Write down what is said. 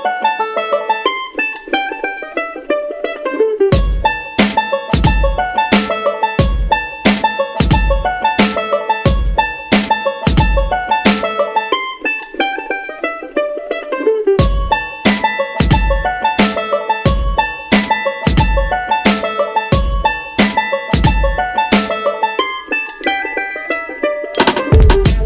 (no speech)